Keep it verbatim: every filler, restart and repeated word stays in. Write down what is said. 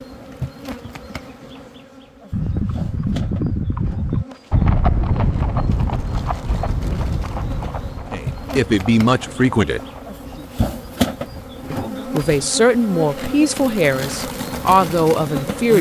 If it be much frequented. With a certain more peaceful Harris, although of inferior